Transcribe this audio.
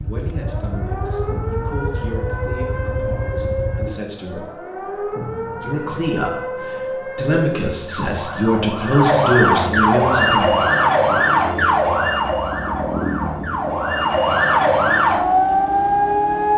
When he had done this, he called Euryclea apart and said to her, Euryclea, Telemachus says you are to close the doors on the winds of heaven.